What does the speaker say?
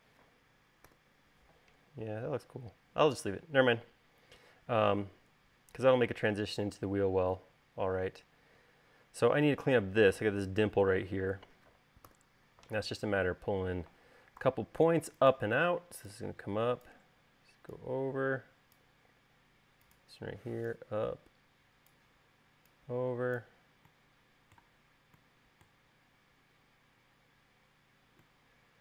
Yeah, that looks cool. I'll just leave it. Never mind. Because that'll make a transition into the wheel well. All right. So I need to clean up this. I got this dimple right here. That's just a matter of pulling a couple points up and out. So this is going to come up. Just go over. This one right here. Up. Over.